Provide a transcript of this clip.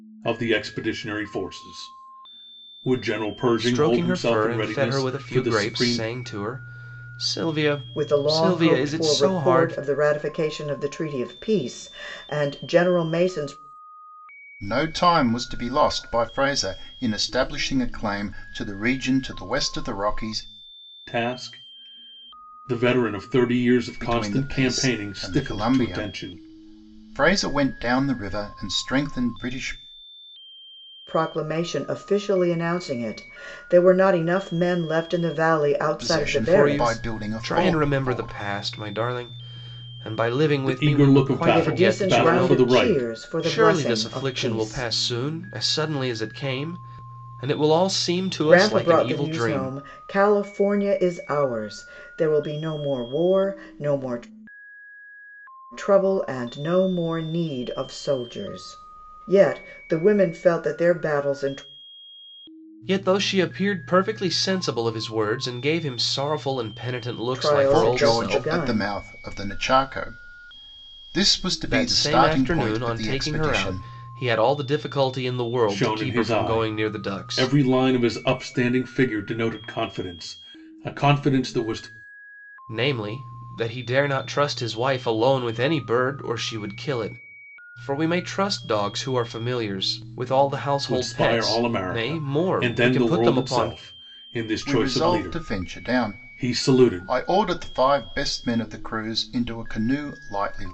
of the expeditionary forces. Would General Pershing hold himself in readiness fed her with a few grapes, saying to her, Sylvia, with the long-hoped-for report of the ratification of the Treaty of Peace, and General Mason's... No time was to be lost by Fraser in establishing a claim to the region to the west of the Rockies. Task. The veteran of 30 years of constant campaigning stiffened to attention. Fraser went down the river and strengthened British proclamation officially announcing it. There were not enough men left in the valley outside of the barracks. By building a Try and remember the past, my darling, and by living with me, we will quite forget the battle for the right. Surely this affliction will pass soon, as suddenly as it came, and it will all seem to us like an evil dream. Home. California is ours. There will be no more war, no more trouble, and no more need of soldiers. Yet the women felt that their battles and... Yet though she appeared perfectly sensible of his words and gave him sorrowful and penitent looks like her old George at the mouth of the Nechako. This was to be the starting point of the expedition. He had all the difficulty in the world to keep her from going near the ducks. Every line of his upstanding figure denoted confidence, a confidence that was... Namely, that he dare not trust his wife alone with any bird, or she would kill it. For we may trust dogs who are familiars with all the household pets, all America, nay, more, and then the world itself, in this choice of leader. To venture down. He saluted. I ordered the 5 best men of the crews into a canoe lightly